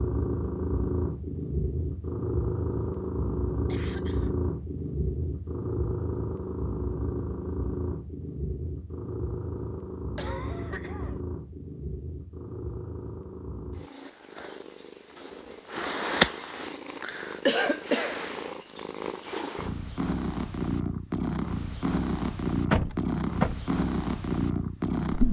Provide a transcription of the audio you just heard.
(no speech)